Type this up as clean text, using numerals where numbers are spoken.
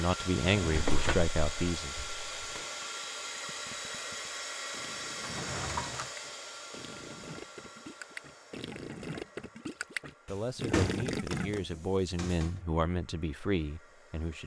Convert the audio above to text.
not to be angry if we strike out easy. The lesser they meet for the ears of boys and men who are meant to be free, and who should